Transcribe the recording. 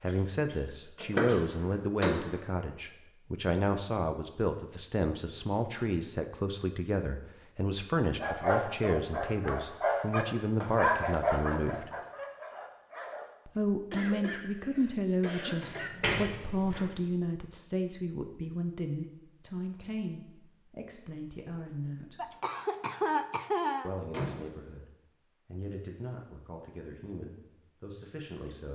Having said this, she rose and led the way into the cottage, which I now saw was built of the stems of small trees set closely together, and was furnished with rough chairs and tables from which even the bark had not been removed. Oh, I meant we couldn't tell Overtures what part of the United States we would be when dinner time came, explained the Iron Nerd. Dwelling in this neighborhood, and yet it did not look altogether human, though sufficiently so